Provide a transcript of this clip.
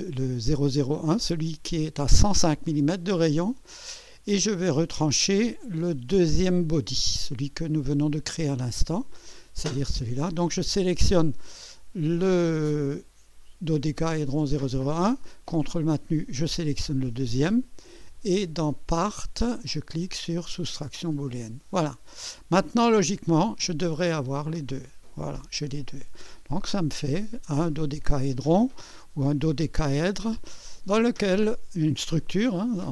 le 001, celui qui est à 105 mm de rayon, et je vais retrancher le deuxième body, celui que nous venons de créer à l'instant, c'est-à-dire celui-là. Donc je sélectionne le dodécaédron 001, contrôle maintenu, je sélectionne le deuxième, et dans Part, je clique sur soustraction booléenne. Voilà. Maintenant, logiquement, je devrais avoir les deux. Voilà, j'ai les deux. Donc ça me fait un dodécaédron ou un dodécaèdre dans lequel une structure,